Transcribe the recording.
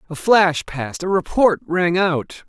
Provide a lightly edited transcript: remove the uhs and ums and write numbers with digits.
A flash passed, a report rang out.